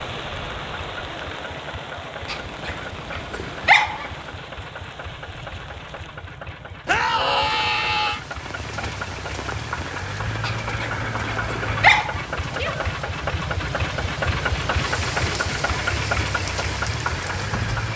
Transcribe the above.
(no speech)